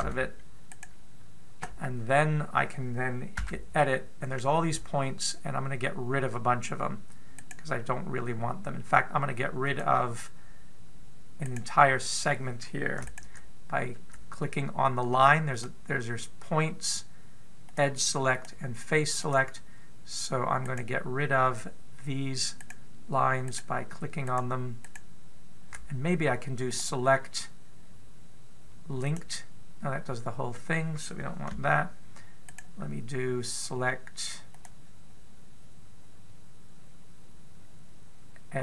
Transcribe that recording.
of it. And then I can then hit edit, and there's all these points, and I'm going to get rid of a bunch of them because I don't really want them. In fact, I'm going to get rid of an entire segment here by clicking on the line. There's points, edge select, and face select. So I'm going to get rid of these lines by clicking on them, and maybe I can do select linked. Now that does the whole thing, so we don't want that. Let me do select